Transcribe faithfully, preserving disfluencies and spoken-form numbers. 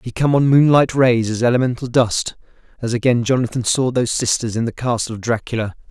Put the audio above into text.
He come on moonlight rays as elemental dust, as again Jonathan saw those sisters in the castle of Dracula,